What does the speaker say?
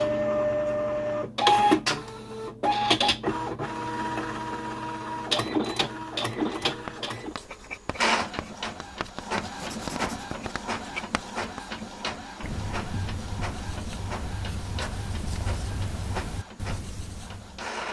(no speech)